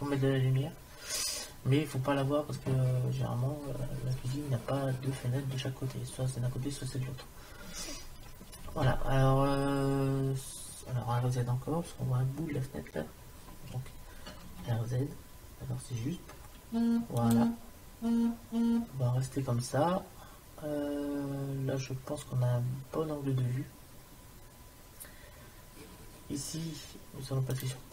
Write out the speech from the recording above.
pour mettre de la lumière. Mais il faut pas l'avoir parce que généralement la cuisine n'a pas deux fenêtres de chaque côté, soit c'est d'un côté, soit c'est de l'autre. Voilà, alors RZ encore, parce qu'on voit un bout de la fenêtre là. Donc RZ, alors c'est juste. Voilà. On va rester comme ça. Là je pense qu'on a un bon angle de vue. Ici, nous allons passer sur